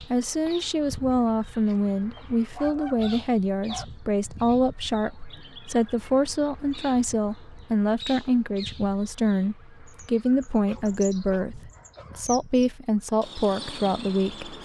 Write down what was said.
As soon as she was well off from the wind, we filled away the head-yards, braced all up sharp, set the foresail and trysail, and left our anchorage well astern, giving the point a good berth. Salt beef and salt pork throughout the week.